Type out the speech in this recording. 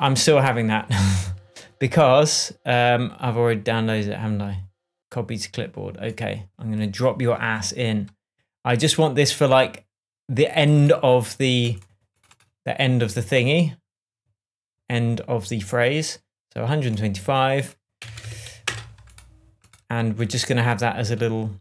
I'm still having that because I've already downloaded it, haven't I? Copy to clipboard. Okay, I'm going to drop your ass in. I just want this for like the end of the thingy, end of the phrase. So 125, and we're just going to have that as a little